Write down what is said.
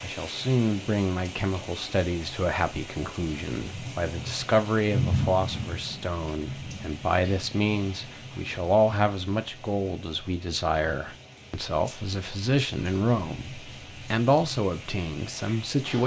I shall soon bring my chemical studies to a happy conclusion, by the discovery of a philosopher's stone, and by this means we shall all have as much gold as we desire. Himself as a physician in Rome, and also obtained some situation